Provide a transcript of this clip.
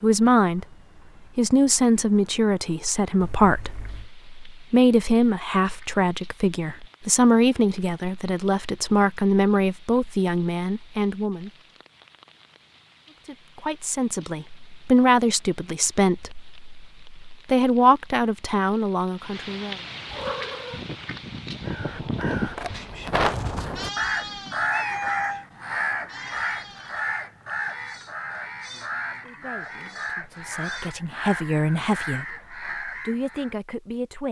To his mind, his new sense of maturity set him apart, made of him a half-tragic figure. The summer evening together that had left its mark on the memory of both the young man and woman had quite sensibly been rather stupidly spent. They had walked out of town along a country road. Tootle said, getting heavier and heavier. Do you think I could be a twin?